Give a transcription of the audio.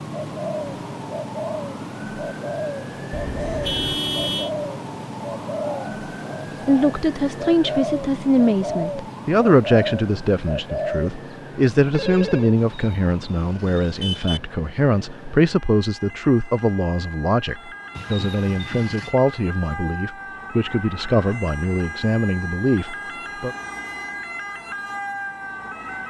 and looked at her strange visitors in amazement. The other objection to this definition of truth is that it assumes the meaning of coherence known, whereas in fact coherence presupposes the truth of the laws of logic. Because of any intrinsic quality of my belief, which could be discovered by merely examining the belief, but